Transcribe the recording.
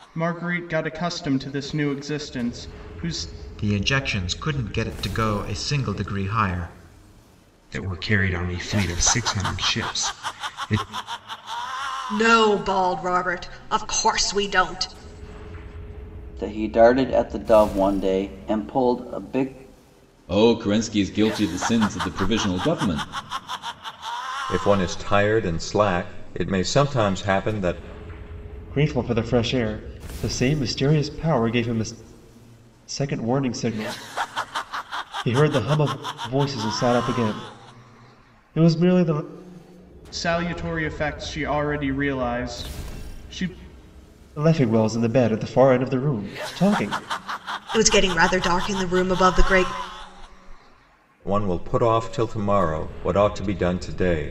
Marguerite got accustomed to this new existence, the injections couldn't get it to go a single degree higher. That were carried on a fleet of 600 ships. No, Bald Robert. Of course we don't. That he darted at the Dove one day and pulled a big... Oh, Kerensky is guilty of the sins of the provisional government. If one is tired and slack, it may sometimes happen that... Grateful for the fresh air, the same mysterious power gave him a second warning signal. He heard the hum of voices and sat up again. It was merely the salutary effects she already realized. Leffingwell's in the bed at the far end of the room, talking. It was getting rather dark in the room above the great... One will put off till tomorrow what ought to be done today.